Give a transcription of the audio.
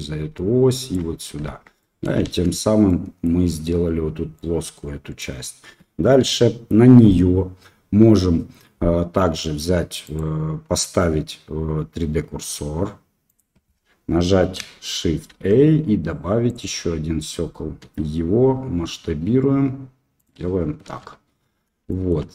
за эту ось и вот сюда. Да, и тем самым мы сделали вот тут плоскую эту часть. Дальше на нее можем также взять, поставить 3D курсор, нажать Shift-A и добавить еще один circle. Его масштабируем, делаем так. Вот.